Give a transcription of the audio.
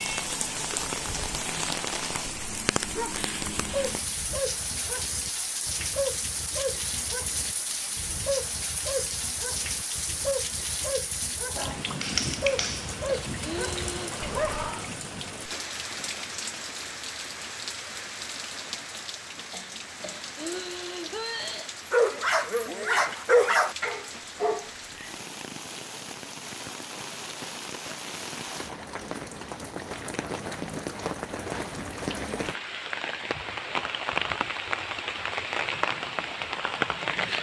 (no speech)